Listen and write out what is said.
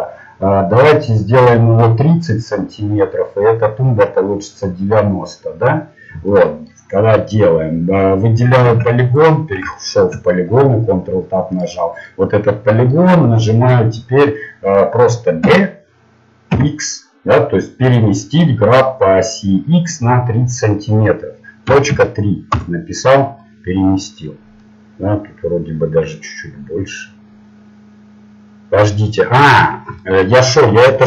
Давайте сделаем его 30 сантиметров, и эта тумба получится 90, да? Вот, когда делаем, выделяю полигон, перешел в полигон, Ctrl-Tab нажал. Вот этот полигон нажимаю теперь просто D, X, да, то есть переместить град по оси X на 30 сантиметров. Точка 3 написал, переместил. Да, тут вроде бы даже чуть-чуть больше. Подождите, я это